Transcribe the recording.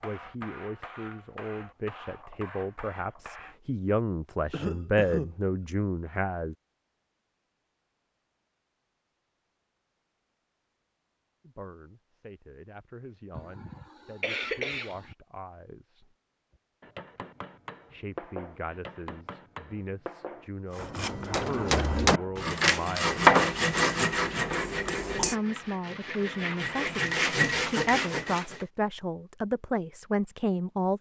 Was he oysters, old fish at table, perhaps? He young flesh in bed, no June has. Burn, sated, after his yawn, said with tear-washed eyes. Shapely goddesses, Venus, Juno, purrs the world of miles. Some small occasional necessity should ever cross the threshold of the place whence came all